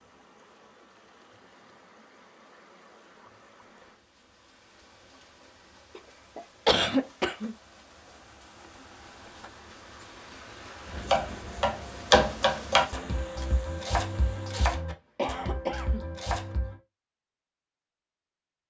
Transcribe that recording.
(no speech)